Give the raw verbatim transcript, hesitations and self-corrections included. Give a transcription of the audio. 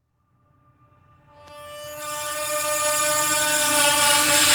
(no speech)